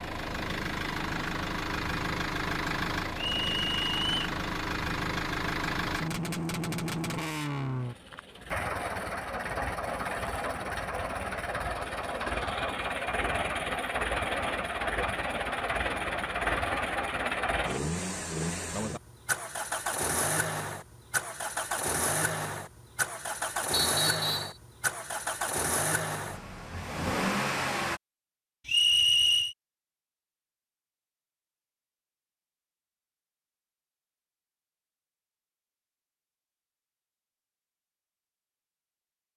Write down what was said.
(no speech)